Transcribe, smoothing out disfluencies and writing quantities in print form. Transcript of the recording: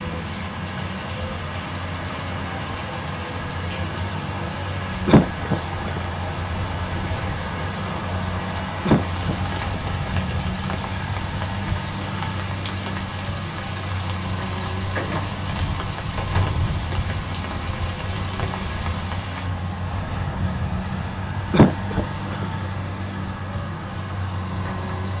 (no speech)